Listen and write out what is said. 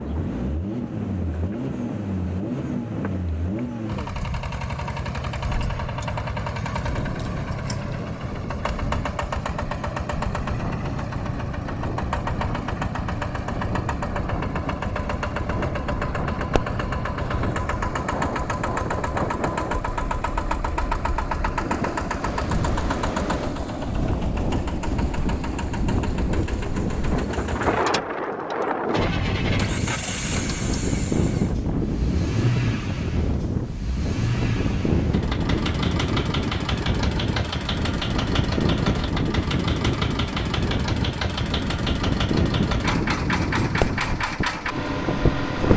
(no speech)